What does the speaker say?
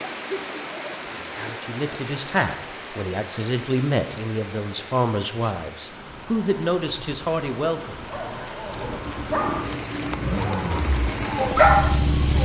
And he lifted his hat when he accidentally met any of those farmers' wives, who that noticed his hearty welcome.